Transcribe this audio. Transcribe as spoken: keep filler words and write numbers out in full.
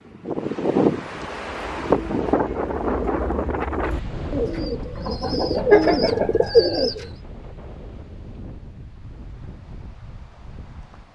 (no speech)